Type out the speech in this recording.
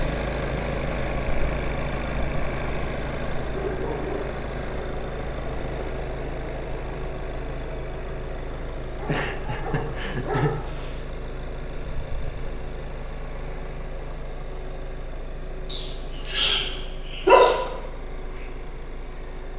(no speech)